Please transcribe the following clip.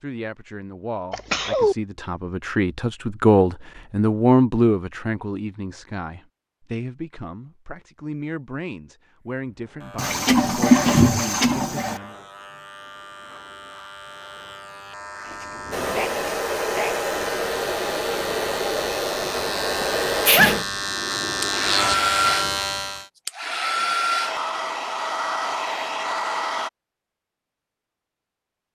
Through the aperture in the wall, I could see the top of a tree touched with gold and the warm blue of a tranquil evening sky. They have become practically mere brains, wearing different bodies.